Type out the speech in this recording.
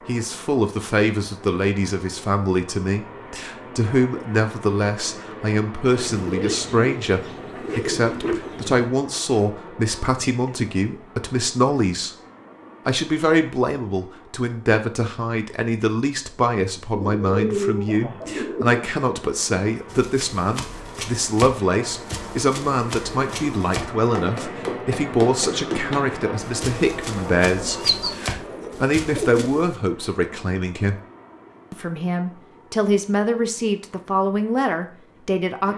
He is full of the favours of the ladies of his family to me, to whom, nevertheless, I am personally a stranger, except that I once saw Miss Patty Montague at Miss Knolly's. I should be very blamable to endeavour to hide any the least bias upon my mind from you, and I cannot but say that this man, this Lovelace, is a man that might be liked well enough if he bore such a character as Mr. Hickman bears, and even if there were hopes of reclaiming him. From him, till his mother received the following letter, dated October